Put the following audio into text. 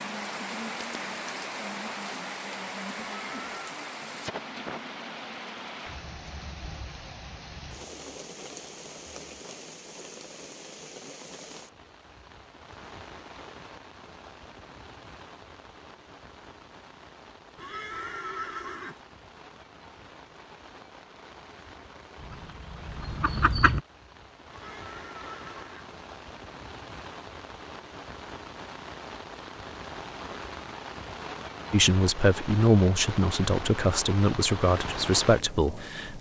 Was perfectly normal should not adopt a custom that was regarded as respectable.